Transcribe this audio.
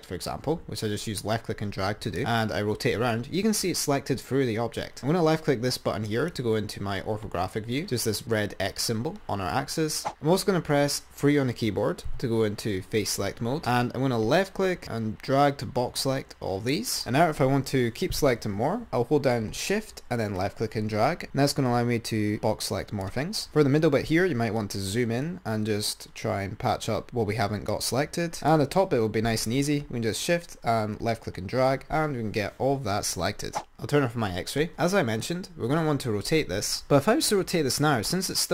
for example, which I just use left click and drag to do, and I rotate around, you can see it's selected through the object. I'm going to left click this button here to go into my orthographic view, just this red X symbol on our axis. I'm also going to press 3 on the keyboard to go into face select mode, and I'm going to left click and drag to box select all these. And now if I want to keep selecting more, I'll hold down shift and then left click and drag, and that's going to allow me to box select more things. For the middle bit here, you might want to zoom in and just try and patch up what we haven't got selected, and the top bit will be nice and easy. We can just shift and left click and drag, and we can get all of that selected. I'll turn off my X-ray. As I mentioned, we're going to want to rotate this, but if I was to rotate this now, since it's still